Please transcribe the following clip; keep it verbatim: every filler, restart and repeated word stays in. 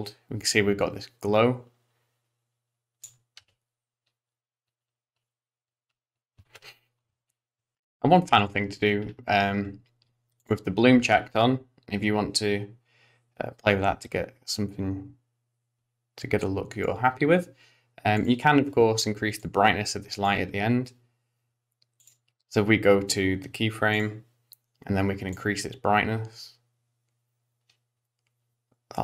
We can see we've got this glow. And one final thing to do um, with the bloom checked on, if you want to uh, play with that to get something, to get a look you're happy with, um, you can of course increase the brightness of this light at the end. So if we go to the keyframe and then we can increase its brightness.